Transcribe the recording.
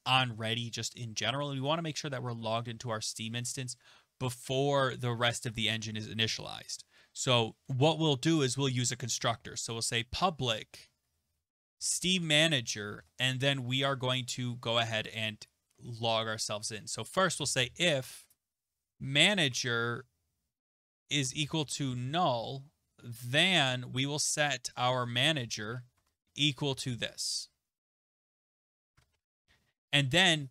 on ready just in general. And we want to make sure that we're logged into our Steam instance before the rest of the engine is initialized. So what we'll do is we'll use a constructor. So we'll say public Steam manager, and then we are going to go ahead and log ourselves in. So first we'll say if manager is equal to null, then we will set our manager equal to this. And then